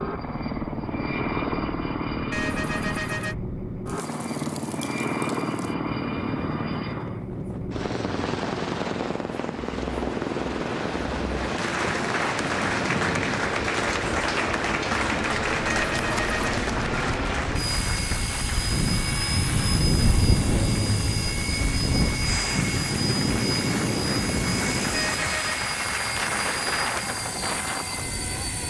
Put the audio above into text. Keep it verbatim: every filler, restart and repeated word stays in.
(no speech)